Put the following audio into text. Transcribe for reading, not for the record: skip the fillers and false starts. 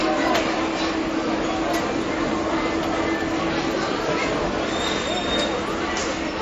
(no speech)